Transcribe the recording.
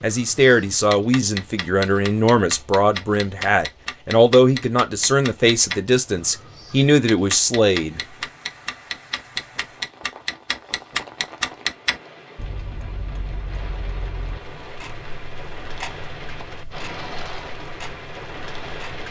As he stared, he saw a weazened figure under an enormous, broad-brimmed hat, and although he could not discern the face at the distance, he knew that it was Slade.